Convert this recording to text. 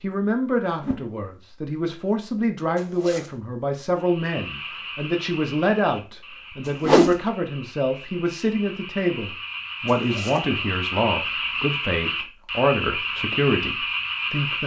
He remembered afterwards that he was forcibly dragged away from her by several men, and that she was led out, and that when he recovered himself he was sitting at the table. What is wanted here is love, good faith, order, security. Think